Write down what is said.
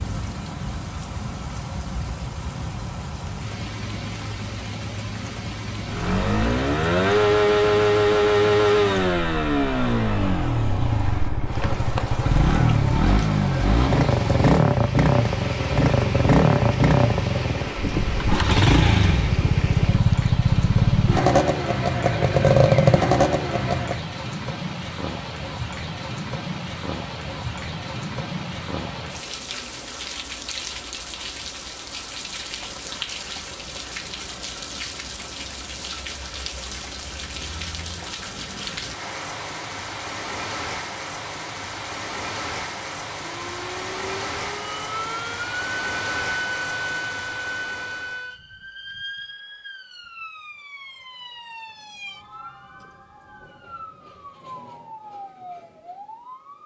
(no speech)